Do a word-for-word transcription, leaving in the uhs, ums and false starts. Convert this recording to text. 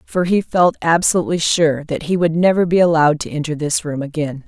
for he felt absolutely sure that he would never be allowed to enter this room again.